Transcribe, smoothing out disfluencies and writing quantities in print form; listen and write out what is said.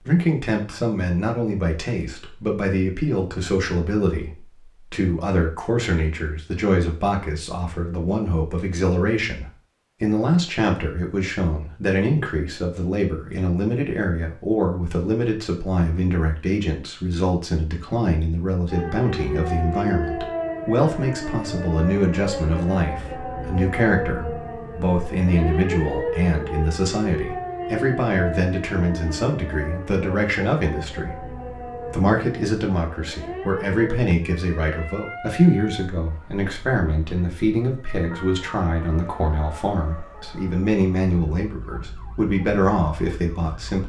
Drinking tempts some men not only by taste, but by the appeal to sociability. To other, coarser natures, the joys of Bacchus offer the one hope of exhilaration. In the last chapter, it was shown that an increase of the labor in a limited area or with a limited supply of indirect agents results in a decline in the relative bounty of the environment. Wealth makes possible a new adjustment of life, a new character, both in the individual and in the society. Every buyer then determines in some degree the direction of industry. The market is a democracy where every penny gives a right of vote. A few years ago, an experiment in the feeding of pigs was tried on the Cornell farm. Even many manual laborers would be better off if they bought simply